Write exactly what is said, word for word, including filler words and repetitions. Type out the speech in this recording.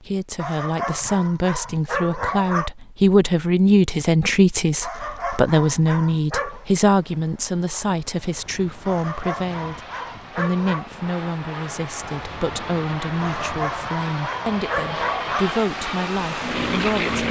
appeared to her like the sun bursting through a cloud. He would have renewed his entreaties, but there was no need. His arguments and the sight of his true form prevailed, and the nymph no longer resisted, but owned a mutual flame. End it then, devote my life and all its